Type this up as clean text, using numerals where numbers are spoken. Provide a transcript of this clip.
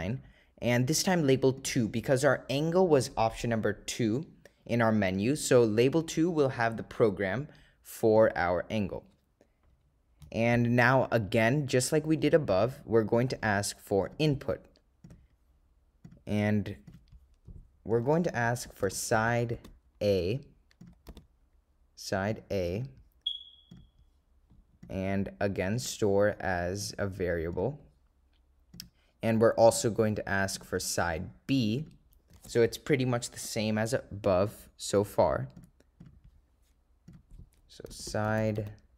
and this time label 2 because our angle was option number 2 in our menu. So label 2 will have the program for our angle. And now again, just like we did above, we're going to ask for input. And we're going to ask for side A, and again store as a variable. And we're also going to ask for side B. So it's pretty much the same as above so far. So side